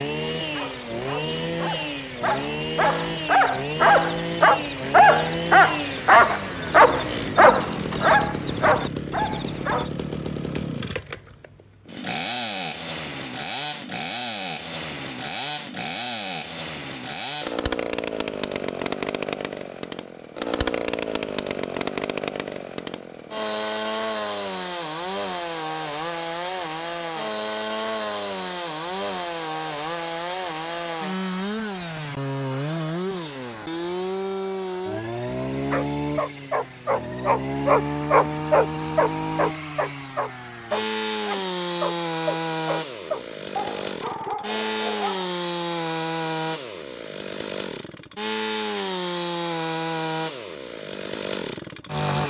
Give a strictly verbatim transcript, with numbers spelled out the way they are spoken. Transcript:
(no speech)